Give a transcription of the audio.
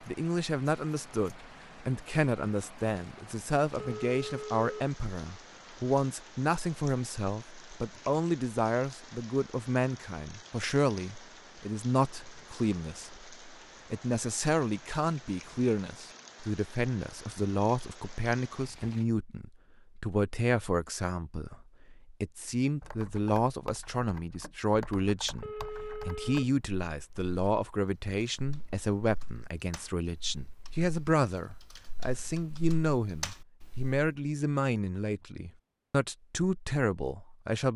The English have not understood and cannot understand the self-abnegation of our emperor, who wants nothing for himself, but only desires the good of mankind, for surely it is not cleanness. It necessarily can't be clearness. To the defenders of the laws of Copernicus and Newton, to Voltaire for example, it seemed that the laws of astronomy destroyed religion, and he utilized the law of gravitation as a weapon against religion. He has a brother. I think you know him. He married Lise Meinen lately. Not too terrible. I shall